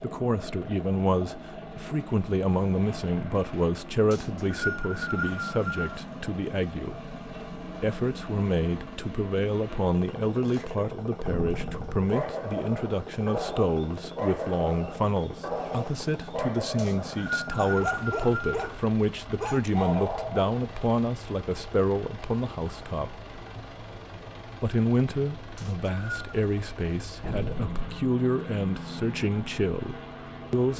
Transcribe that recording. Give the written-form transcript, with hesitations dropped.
The chorister even was frequently among the missing, but was charitably supposed to be subject to the ague. Efforts were made to prevail upon the elderly part of the parish to permit the introduction of stoves with long funnels. Opposite to the singing seats towered the pulpit, from which the clergyman looked down upon us like a sparrow upon the housetop. But in winter the vast airy space had a peculiar and searching chill. Chills